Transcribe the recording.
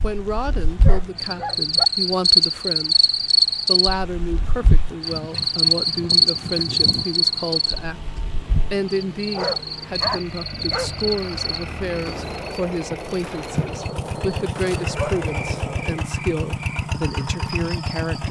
When Rawdon told the captain he wanted a friend, the latter knew perfectly well on what duty of friendship he was called to act, and indeed had conducted scores of affairs for his acquaintances with the greatest prudence and skill. An interfering character